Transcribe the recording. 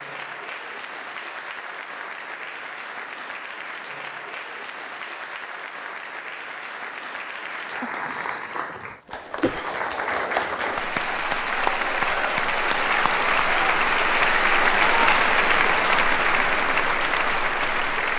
(no speech)